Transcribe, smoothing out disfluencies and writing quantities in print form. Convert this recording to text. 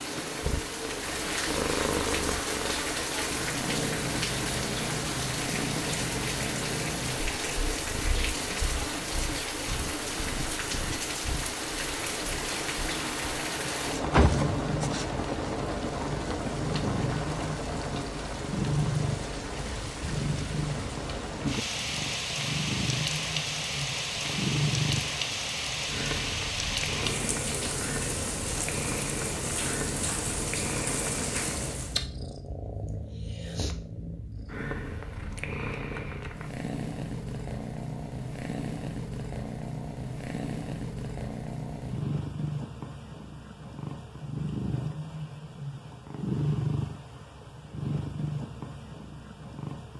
(no speech)